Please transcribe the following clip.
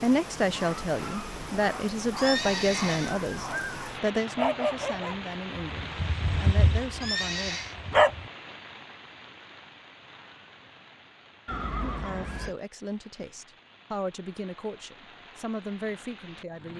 And next I shall tell you that it is observed by Gesner and others that there is no better salmon than in England, and that though some of our north are of so excellent a taste, power to begin a courtship, some of them very frequently, I believe,